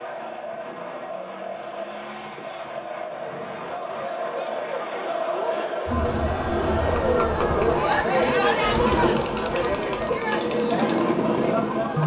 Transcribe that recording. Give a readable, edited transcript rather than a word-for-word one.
(no speech)